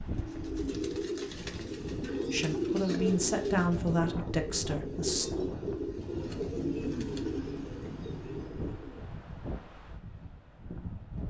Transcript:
would have been set down for that of Dexter.